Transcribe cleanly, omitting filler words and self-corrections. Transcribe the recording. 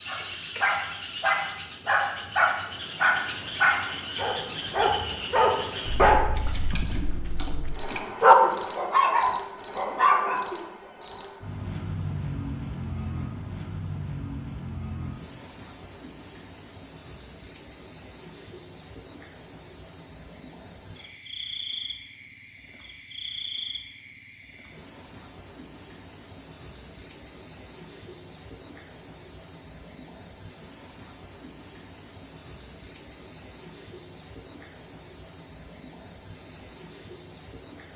(no speech)